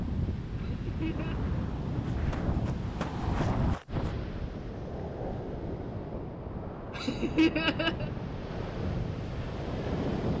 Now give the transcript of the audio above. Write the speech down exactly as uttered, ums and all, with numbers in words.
(no speech)